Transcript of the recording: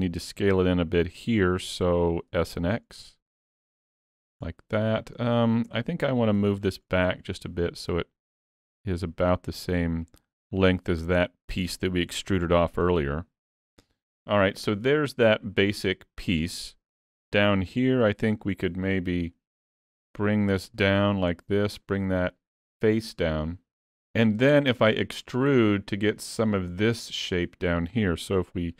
Need to scale it in a bit here, so S and X, like that. I think I want to move this back just a bit so it is about the same length as that piece that we extruded off earlier. All right, so there's that basic piece. Down here, I think we could maybe bring this down like this, bring that face down. And then if I extrude to get some of this shape down here, so if we